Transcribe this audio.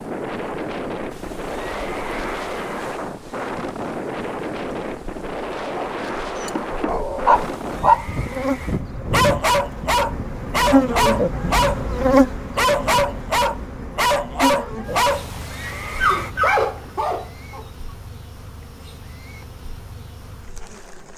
(no speech)